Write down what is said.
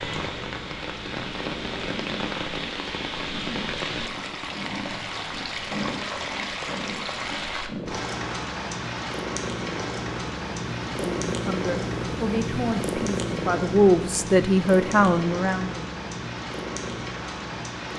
Hunger will be torn to pieces by the wolves that he heard howling around him.